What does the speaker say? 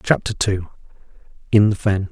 Chapter 2. In the Fen.